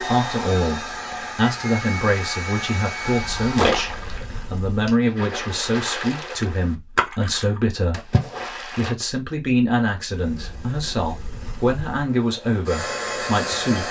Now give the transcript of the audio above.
After all, as to that embrace of which he had thought so much, and the memory of which was so sweet to him and so bitter, it had simply been an accident. Herself, when her anger was over, might soothe